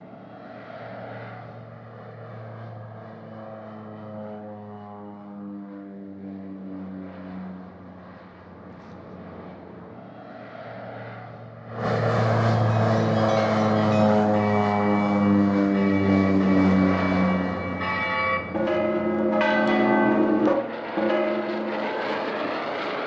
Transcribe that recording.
(no speech)